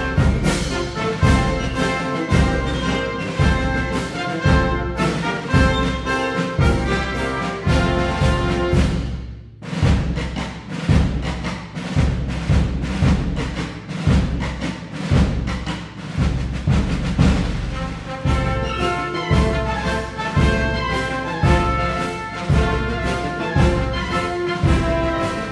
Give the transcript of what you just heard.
(no speech)